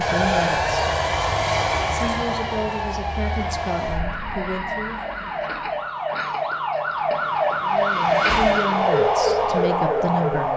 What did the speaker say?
Relax. Some years ago, there was a cat in Scotland who went through rearing 3 young rats to make up the number.